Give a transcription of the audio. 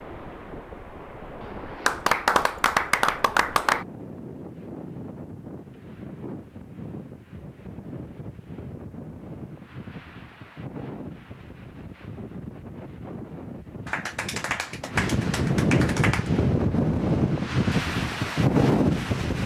(no speech)